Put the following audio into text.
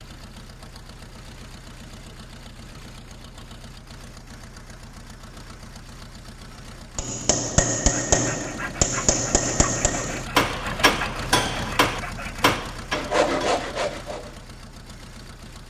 (no speech)